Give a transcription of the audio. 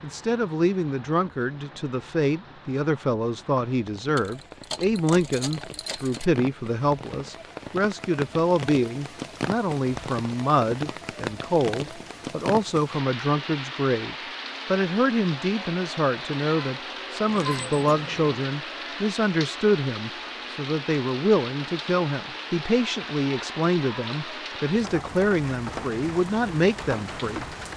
Instead of leaving the drunkard to the fate the other fellows thought he deserved, Abe Lincoln, through pity for the helpless, rescued a fellow being not only from mud and cold, but also from a drunkard's grave. But it hurt him deep in his heart to know that some of his beloved children misunderstood him so that they were willing to kill him. He patiently explained to them that his declaring them free would not make them free,